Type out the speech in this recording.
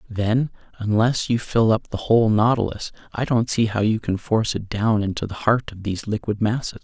Then, unless you fill up the whole nautilus, I don't see how you can force it down into the heart of these liquid masses.